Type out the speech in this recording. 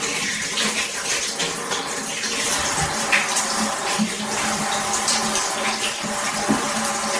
(no speech)